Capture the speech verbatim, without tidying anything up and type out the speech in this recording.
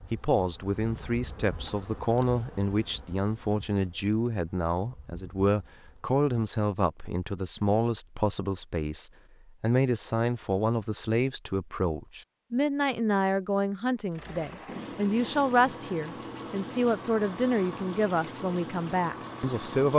He paused within three steps of the corner in which the unfortunate Jew had now, as it were, coiled himself up into the smallest possible space, and made a sign for one of the slaves to approach. "Midnight and I are going hunting today, and you shall rest here and see what sort of dinner you can give us when we come back." Of silver